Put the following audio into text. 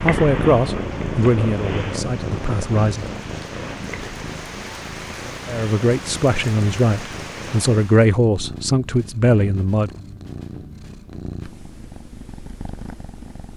Halfway across, Gwyn had already sighted the path rising. There of a great splashing on his right, and saw a grey horse sunk to its belly in the mud.